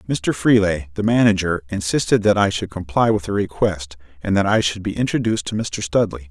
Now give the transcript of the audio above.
Mr. Freeley, the manager, insisted that I should comply with the request, and that I should be introduced to Mr. Studley.